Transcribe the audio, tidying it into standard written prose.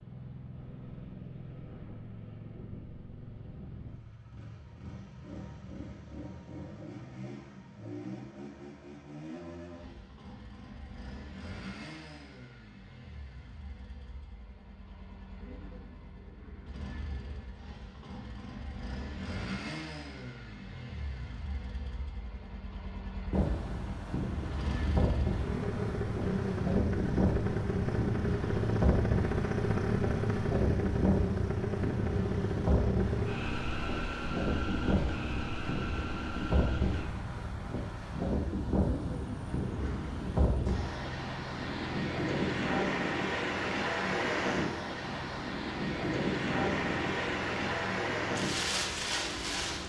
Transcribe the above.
(no speech)